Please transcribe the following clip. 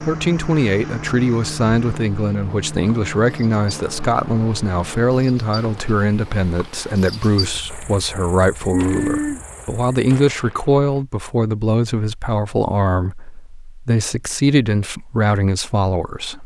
1328, a treaty was signed with England in which the English recognized that Scotland was now fairly entitled to her independence and that Bruce was her rightful ruler. But while the English recoiled before the blows of his powerful arm, they succeeded in routing his followers.